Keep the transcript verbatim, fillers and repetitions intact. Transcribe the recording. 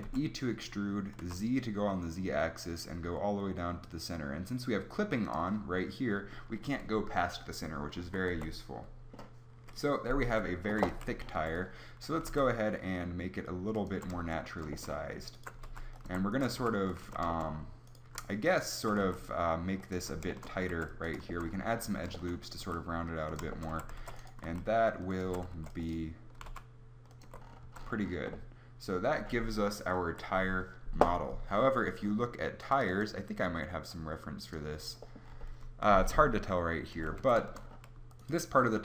E to extrude, Z to go on the Z axis, and go all the way down to the center. And since we have clipping on right here, we can't go past the center, which is very useful. So there we have a very thick tire. So let's go ahead and make it a little bit more naturally sized. And we're going to sort of, um, I guess, sort of uh, make this a bit tighter right here. We can add some edge loops to sort of round it out a bit more. And that will be pretty good. So that gives us our tire model. However, if you look at tires, I think I might have some reference for this. Uh, it's hard to tell right here, but this part of the